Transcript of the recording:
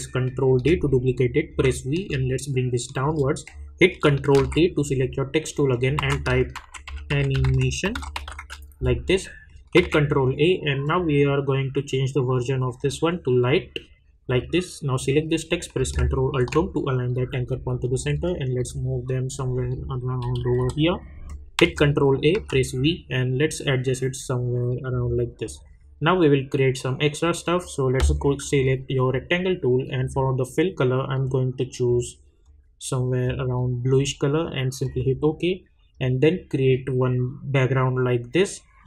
Control D to duplicate it, press V and let's bring this downwards. Hit Control T to select your text tool again and type animation like this. Hit Control A and now we are going to change the version of this one to light like this. Now select this text, press Control Alt to align that anchor point to the center and let's move them somewhere around over here. Hit Control A, press V and let's adjust it somewhere around like this. Now we will create some extra stuff. So let's go select your rectangle tool and for the fill color I'm going to choose somewhere around bluish color and simply hit OK and then create one background like this.